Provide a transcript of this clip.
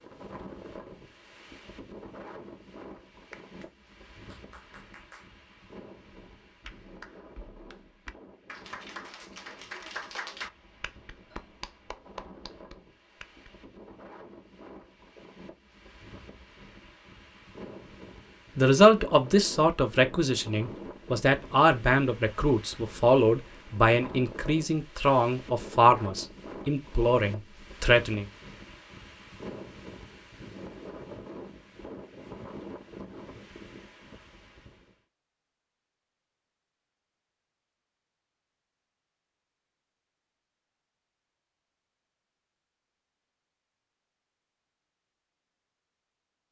The result of this sort of requisitioning was that our band of recruits were followed by an increasing throng of farmers, imploring, threatening.